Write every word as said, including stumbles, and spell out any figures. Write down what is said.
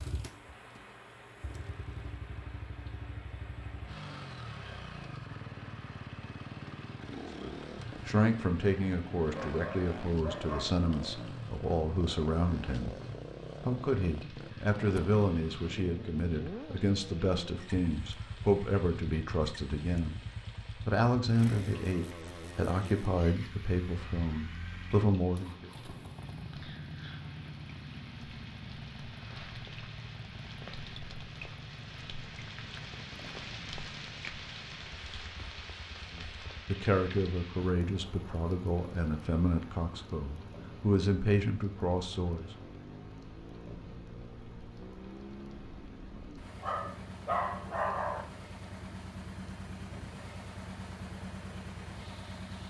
shrank from taking a course directly opposed to the sentiments of all who surrounded him. How could he, after the villainies which he had committed against the best of kings, hope ever to be trusted again? But Alexander the Eighth had occupied the papal throne little more than the character of a courageous but prodigal and effeminate coxcomb, who was impatient to cross swords.